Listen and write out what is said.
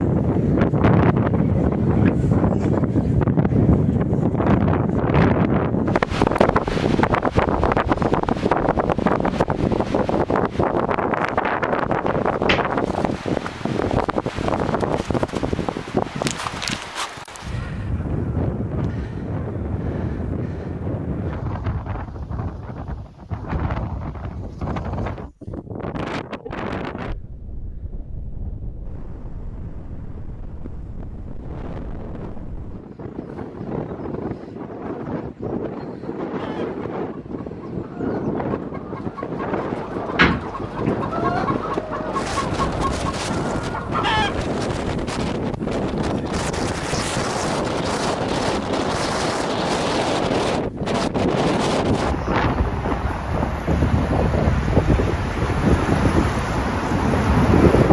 (no speech)